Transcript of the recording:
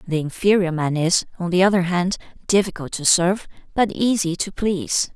The inferior man is, on the other hand, difficult to serve, but easy to please.